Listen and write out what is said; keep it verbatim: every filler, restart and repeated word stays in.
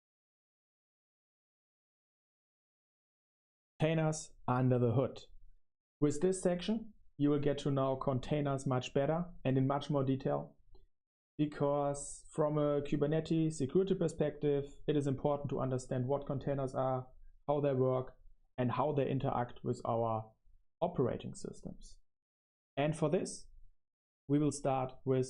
Containers under the hood. With this section, you will get to know containers much better and in much more detail, because from a Kubernetes security perspective, it is important to understand what containers are, how they work, and how they interact with our operating systems. And for this, we will start with